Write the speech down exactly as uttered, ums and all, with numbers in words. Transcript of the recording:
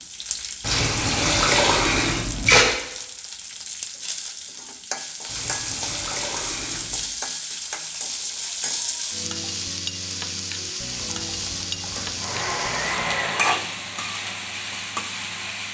(no speech)